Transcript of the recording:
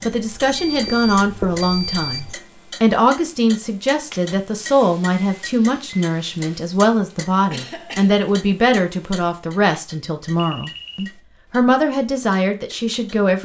But the discussion had gone on for a long time, and Augustine suggested that the soul might have too much nourishment as well as the body, and that it would be better to put off the rest until tomorrow. Her mother had desired that she should go every